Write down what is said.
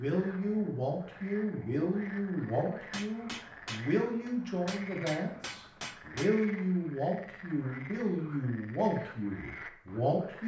Will you, won't you, will you, won't you? Will you join the dance? Will you, won't you, will you, won't you? Won't you?